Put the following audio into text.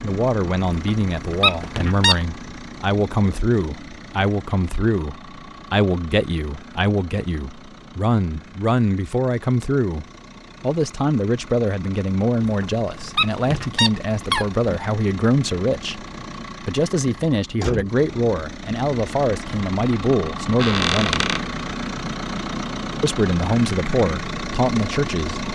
The water went on beating at the wall and murmuring, "I will come through. I will come through. I will get you. I will get you. Run, run before I come through." All this time, the rich brother had been getting more and more jealous, and at last he came to ask the poor brother how he had grown so rich. But just as he finished, he heard a great roar, and out of the forest came a mighty bull, snorting and running. Whispered in the homes of the poor, taught in the churches,